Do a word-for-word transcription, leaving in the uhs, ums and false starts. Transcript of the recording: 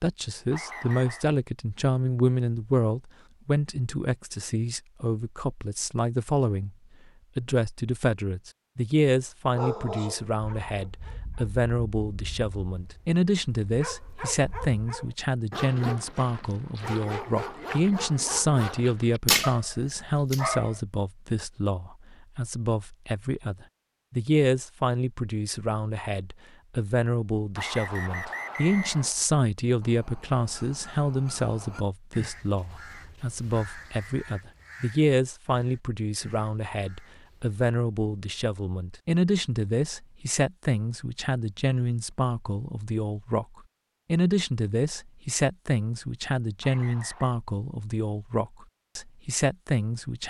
Duchesses, the most delicate and charming women in the world, went into ecstasies over couplets like the following, addressed to the federates. The years finally produce around the head a venerable dishevelment. In addition to this, he said things which had the genuine sparkle of the old rock. The ancient society of the upper classes held themselves above this law, as above every other. The years finally produce around the head a venerable dishevelment. The ancient society of the upper classes held themselves above this law, as above every other. The years finally produce around the head a venerable dishevelment. In addition to this, he said things which had the genuine sparkle of the old rock. In addition to this, he said things which had the genuine sparkle of the old rock. He said things which